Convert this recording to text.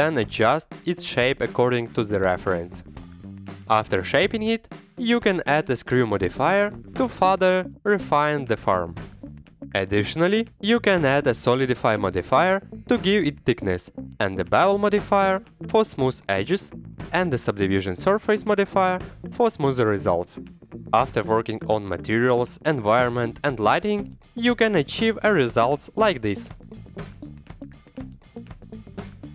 Then adjust its shape according to the reference. After shaping it, you can add a screw modifier to further refine the form. Additionally, you can add a solidify modifier to give it thickness, and the bevel modifier for smooth edges, and the subdivision surface modifier for smoother results. After working on materials, environment and lighting, you can achieve a result like this.